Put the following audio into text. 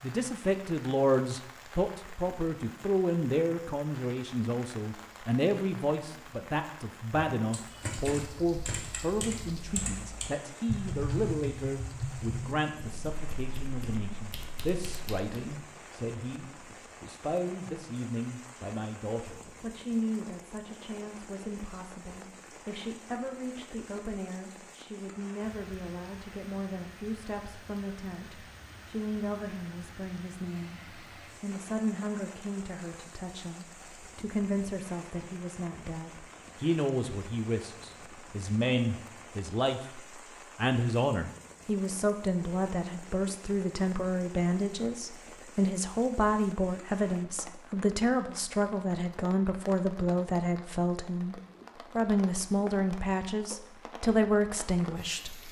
The disaffected lords thought proper to throw in their conjurations also, and every voice but that of Badenoch poured forth fervent entreaties that he, their liberator, would grant the supplication of the nation. This writing, said he, was found this evening by my daughter. But she knew that such a chance was impossible. If she ever reached the open air, she would never be allowed to get more than a few steps from the tent. She leaned over him, whispering his name, and a sudden hunger came to her to touch him, to convince herself that he was not dead. He knows what he risks, his men, his life, and his honor. He was soaked in blood that had burst through the temporary bandages, and his whole body bore evidence of the terrible struggle that had gone before the blow that had felled him, rubbing the smoldering patches till they were extinguished.